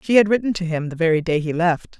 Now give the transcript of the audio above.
She had written to him the very day he left.